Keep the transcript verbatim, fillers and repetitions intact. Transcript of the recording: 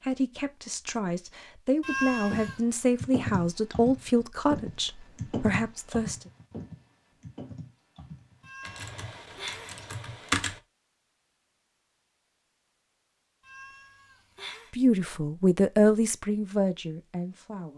Had he kept his tryst, they would now have been safely housed at Oldfield Cottage, perhaps Thurston. Beautiful with the early spring verdure and flowers.